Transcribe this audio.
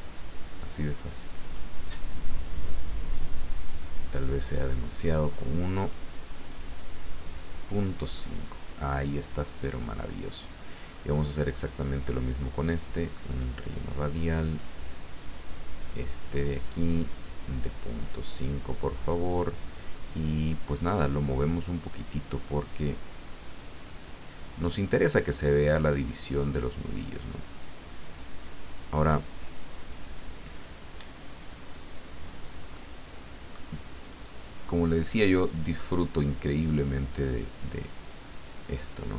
Así de fácil. Tal vez sea demasiado con 1.5. Ahí estás, pero maravilloso. Y vamos a hacer exactamente lo mismo con este. Un relleno radial. Este de aquí de 0.5, por favor. Y pues nada, lo movemos un poquitito porque nos interesa que se vea la división de los nudillos, ¿no? Ahora, como le decía, yo disfruto increíblemente de esto, ¿no?